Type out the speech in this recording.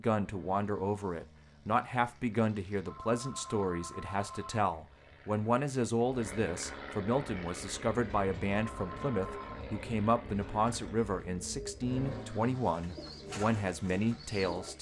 begun to wander over it, not half begun to hear the pleasant stories it has to tell. When one is as old as this, for Milton was discovered by a band from Plymouth who came up the Neponset River in 1621, one has many tales